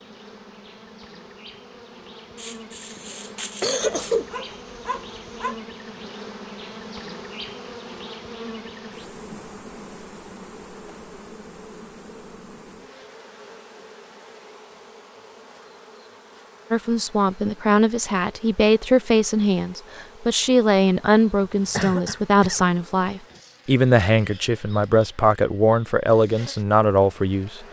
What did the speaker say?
From the swamp in the crown of his hat, he bathed her face and hands, but she lay in unbroken stillness without a sign of life. Even the handkerchief in my breast pocket, worn for elegance and not at all for use,